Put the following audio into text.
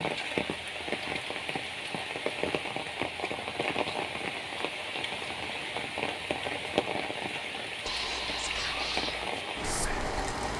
(no speech)